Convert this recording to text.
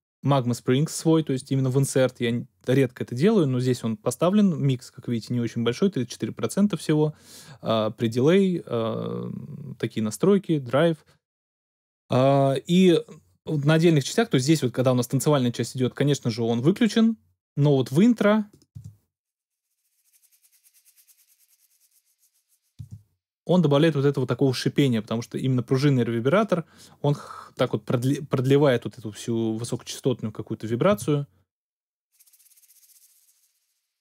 Magma Springs свой, то есть именно в инсерт. Я редко это делаю, но здесь он поставлен. Микс, как видите, не очень большой, 34% всего. Предилей, такие настройки, драйв. И на отдельных частях, то есть здесь вот, когда у нас танцевальная часть идет, конечно же, он выключен. Но вот в интро он добавляет вот этого такого шипения, потому что именно пружинный ревербератор, он так вот продлевает вот эту всю высокочастотную какую-то вибрацию.